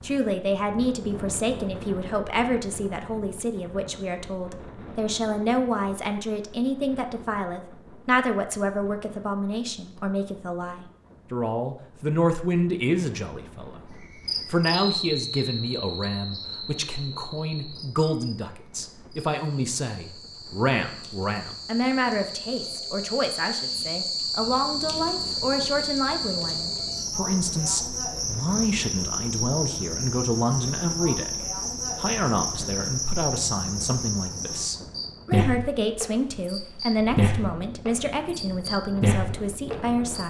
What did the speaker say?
Truly, they had need to be forsaken if he would hope ever to see that holy city of which we are told, There shall in no wise enter it anything that defileth, neither whatsoever worketh abomination, or maketh a lie. After all, the North Wind is a jolly fellow. For now he has given me a ram, which can coin golden ducats, if I only say, Ram, ram. A mere matter of taste, or choice, I should say. A long dull life, or a short and lively one. For instance, why shouldn't I dwell here and go to London every day? Hire an ox there and put out a sign, something like this. We heard the gate swing to, and the next moment Mr. Egerton was helping himself to a seat by her side.